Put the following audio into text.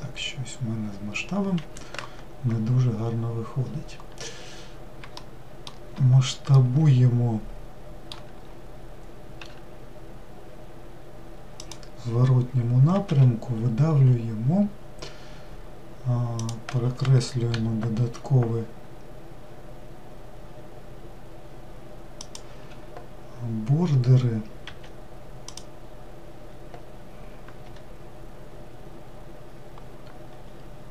Так, щось в мене з масштабом не дуже гарно виходить. Масштабуємо в зворотньому напрямку, видавлюємо, перекреслюємо додаткові бордери.